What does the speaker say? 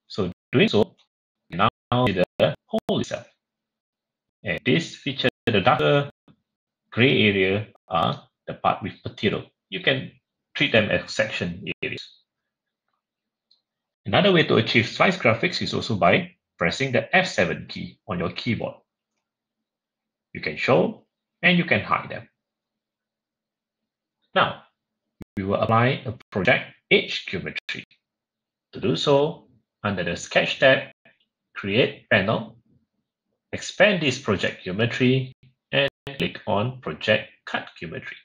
So doing so, we now see the hole itself. And this feature, the darker gray area, are the part with material. You can treat them as section areas. Another way to achieve slice graphics is also by pressing the F7 key on your keyboard. You can show and you can hide them. Now, we will apply a project edge geometry. To do so, under the Sketch tab, create panel, expand this project geometry, and click on project cut geometry.